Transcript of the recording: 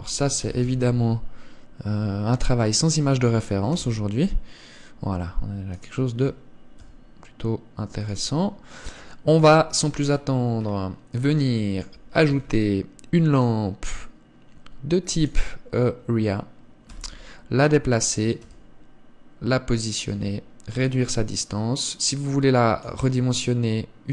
Ça, c'est évidemment un travail sans image de référence aujourd'hui. Voilà, on a déjà quelque chose de plutôt intéressant. On va, sans plus attendre, venir ajouter une lampe de type Area, la déplacer, la positionner, réduire sa distance. Si vous voulez la redimensionner,